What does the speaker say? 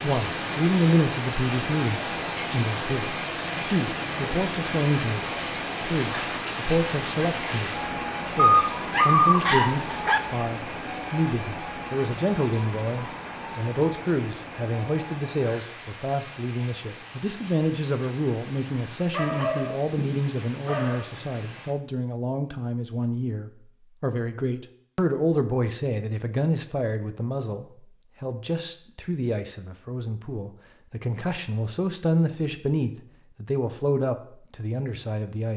1. Reading the minutes of the previous meeting. Index 3. 2. Reports of swelling tape. 3. Reports of select tape. 4. Unfinished business. 5. New business. There was a gentle wind blowing, and the boat's crews, having hoisted the sails, were fast leaving the ship. The disadvantages of a rule making a session include all the meetings of an ordinary society, held during a long time as 1 year, are very great. I heard older boys say that if a gun is fired with the muzzle held just through the ice of a frozen pool, the concussion will so stun the fish beneath that they will float up to the underside of the ice.